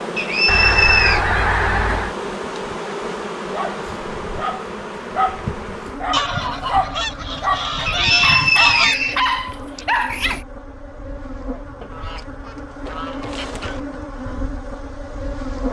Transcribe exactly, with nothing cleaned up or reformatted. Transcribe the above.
(no speech)